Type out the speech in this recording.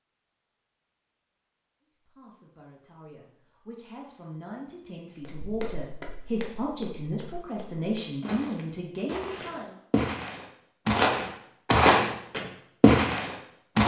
Pass of Barataria, which has from 9 to 10 feet of water. His object in this procrastination being to gain time